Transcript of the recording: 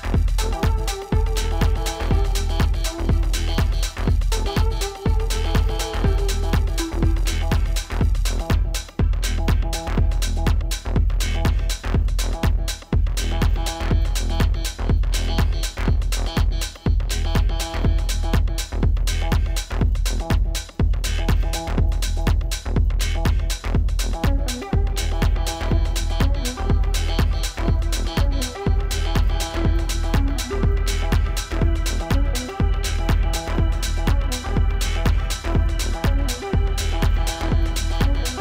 (no speech)